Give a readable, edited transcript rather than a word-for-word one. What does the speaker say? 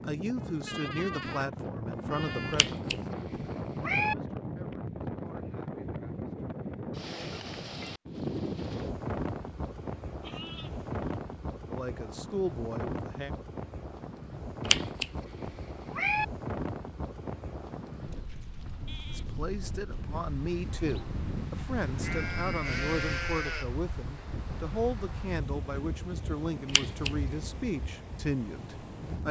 A youth who stood near the platform in front of the president was remembering his part in freedom of speech. Like a schoolboy with a hammer. It's placed it upon me too. A friend stepped out on the northern portico with him to hold the candle by which Mr. Lincoln was to read his speech. Continued.